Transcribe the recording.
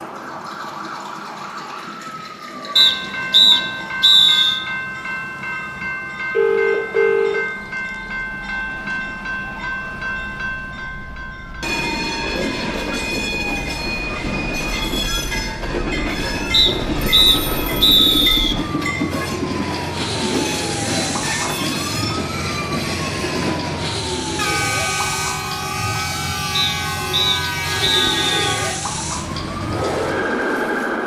(no speech)